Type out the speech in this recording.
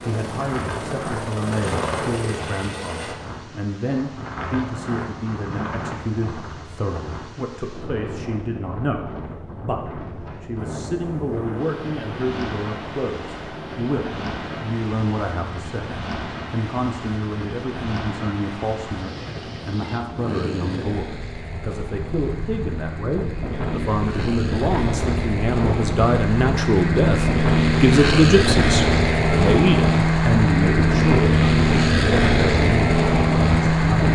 We had hired acceptance from a mail, 48 grams of, and then came to see if the deed had been executed thoroughly. What took place she did not know, but she was sitting below working and heard the door close. Will you learn what I have to say? And Coniston related everything concerning the false marriage and the half-brother of young boy. Because if they kill a pig in that way, the farmer to whom it belongs, thinking the animal has died a natural death, gives it to the gypsies. They eat it, and you may be sure